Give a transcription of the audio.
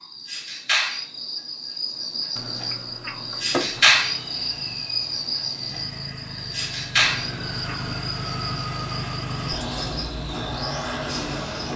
(no speech)